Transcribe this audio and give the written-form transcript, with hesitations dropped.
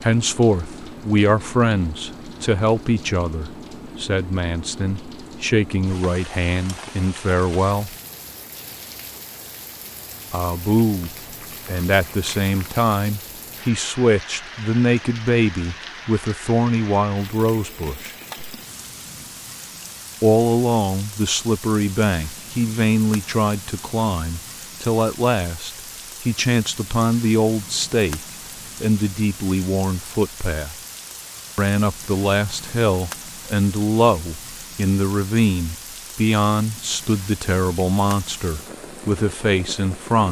"Henceforth, we are friends to help each other," said Manston, shaking the right hand in farewell. Abu, and at the same time, he switched the naked baby with a thorny wild rose bush. All along the slippery bank he vainly tried to climb, till at last he chanced upon the old stake and the deeply worn footpath, ran up the last hill, and lo! in the ravine beyond stood the terrible monster, with a face in front